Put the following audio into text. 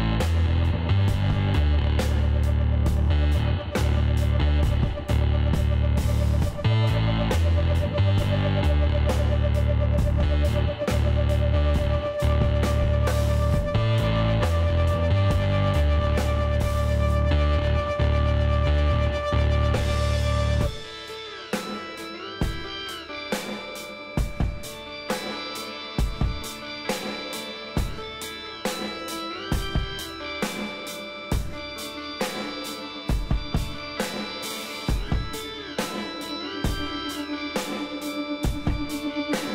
(no speech)